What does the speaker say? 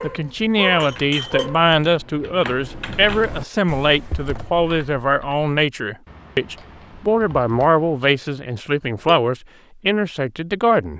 The congenialities that bind us to others ever assimilate to the qualities of our own nature, which, bordered by marble vases and sleeping flowers, intersected the garden.